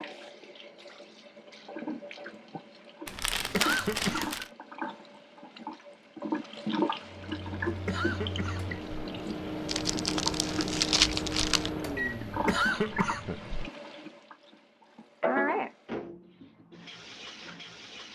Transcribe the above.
(no speech)